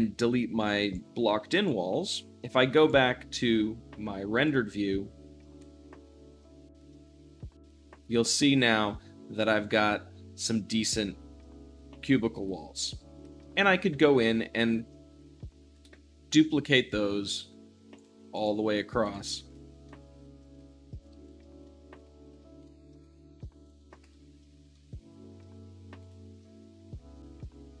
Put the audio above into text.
delete my blocked in walls, if I go back to my rendered view, you'll see now that I've got some decent cubicle walls. And I could go in and duplicate those all the way across.